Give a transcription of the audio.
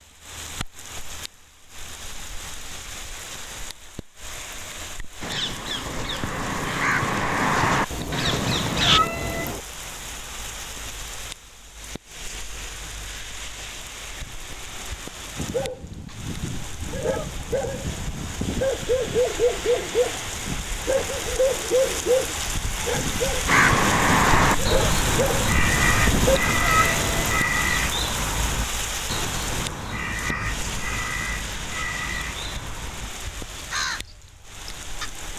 (no speech)